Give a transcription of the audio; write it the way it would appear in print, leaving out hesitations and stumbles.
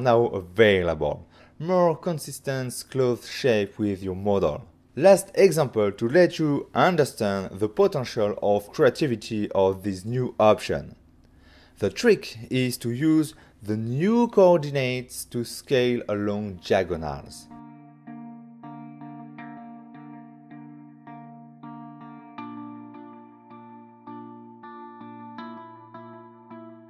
now available. More consistent cloth shape with your model. Last example to let you understand the potential of creativity of this new option. The trick is to use the new coordinates to scale along diagonals.